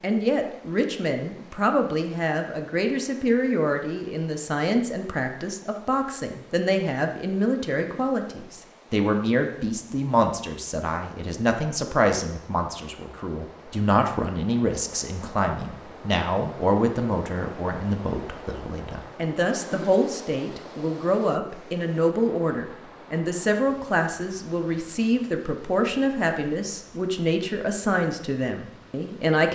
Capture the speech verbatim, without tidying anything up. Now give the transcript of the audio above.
And yet rich men probably have a greater superiority in the science and practice of boxing than they have in military qualities. They were mere beastly monsters, said I. It is nothing surprising if monsters were cruel. Do not run any risks in climbing, now, or with the motor, or in the boat, little Ada. And thus the whole state will grow up in a noble order, and the several classes will receive the proportion of happiness which nature assigns to them. And I